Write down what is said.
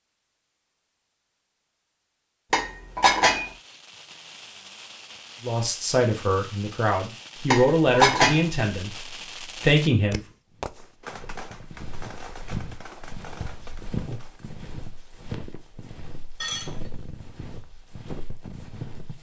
Lost sight of her in the crowd. He wrote a letter to the intendant, thanking him.